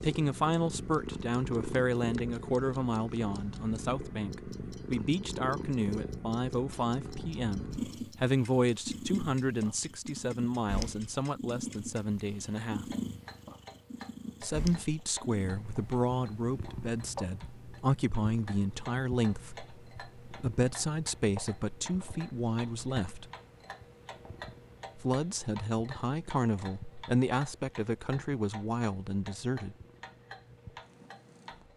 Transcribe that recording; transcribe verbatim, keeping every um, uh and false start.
Taking a final spurt down to a ferry landing a quarter of a mile beyond, on the south bank, we beached our canoe at five oh five p m, having voyaged two hundred sixty-seven miles in somewhat less than seven days and a half. Seven feet square, with a broad roped bedstead, occupying the entire length. A bedside space of but two feet wide was left. Floods had held high carnival, and the aspect of the country was wild and deserted.